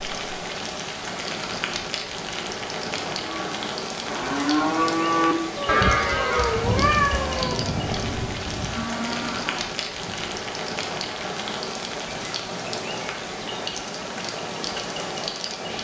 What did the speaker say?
(no speech)